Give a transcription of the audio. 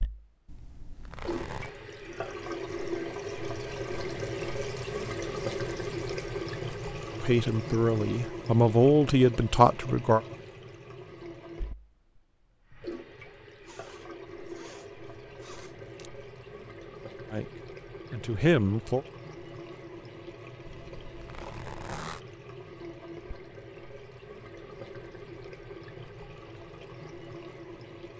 Paid him thoroughly. From of old he had been taught to regard and to him